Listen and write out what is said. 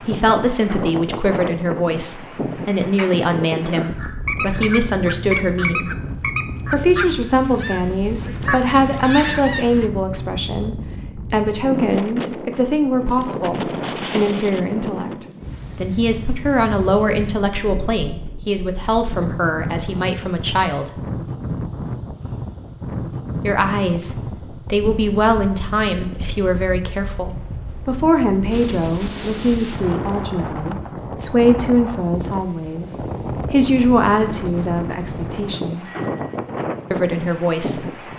He felt the sympathy which quivered in her voice, and it nearly unmanned him. But he misunderstood her meaning. Her features resembled Fanny's, but had a much less amiable expression, and betokened, if the thing were possible, an inferior intellect. Then he has put her on a lower intellectual plane. He has withheld from her as he might from a child. Your eyes, they will be well in time if you are very careful. Before him, Pedro, lifting his feet alternately, swayed to and fro sideways, his usual attitude of expectation. Quivered in her voice,